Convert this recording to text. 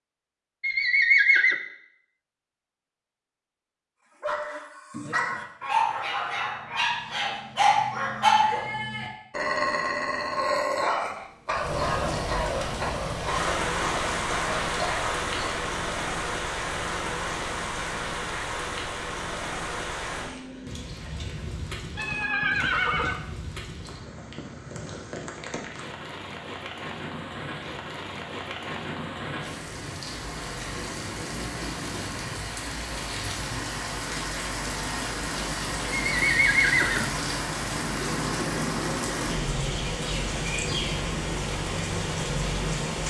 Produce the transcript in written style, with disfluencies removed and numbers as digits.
(no speech)